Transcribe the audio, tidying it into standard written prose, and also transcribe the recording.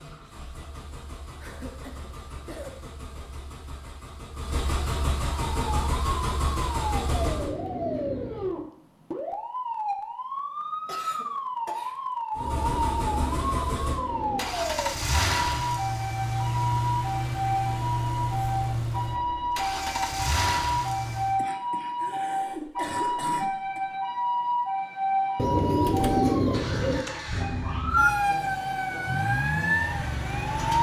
(no speech)